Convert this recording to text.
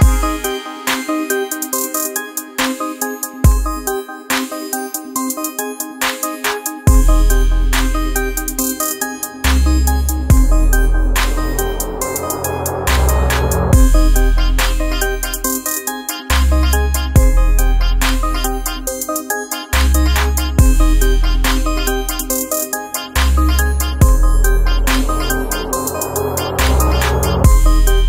(no speech)